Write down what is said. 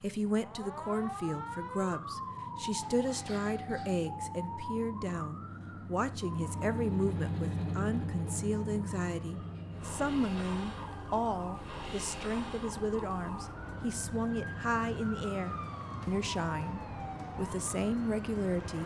If he went to the cornfield for grubs, she stood astride her eggs and peered down, watching his every movement with unconcealed anxiety. Summoning all the strength of his withered arms, he swung it high in the air, in her shine, with the same regularity